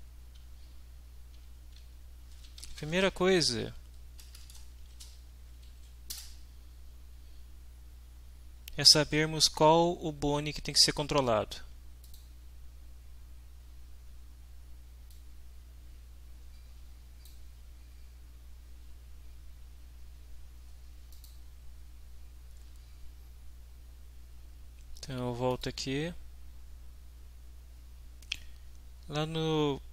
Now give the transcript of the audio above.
Primeira coisa é sabermos qual o bone que tem que ser controlado. Então eu volto aqui. Lá no